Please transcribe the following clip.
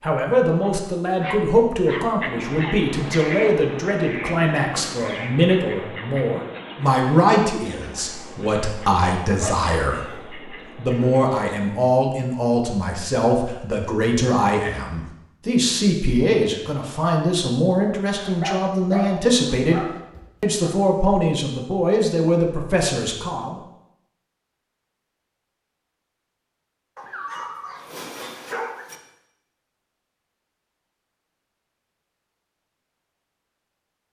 However, the most the lad could hope to accomplish would be to delay the dreaded climax for a minute or more. My right is what I desire. The more I am all in all to myself, the greater I am. These CPAs are going to find this a more interesting job than they anticipated. It's the 4 ponies of the boys. They were the professor's cob.